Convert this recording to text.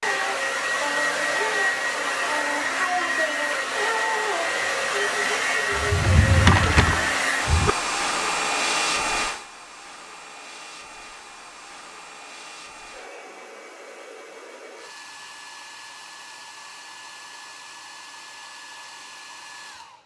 (no speech)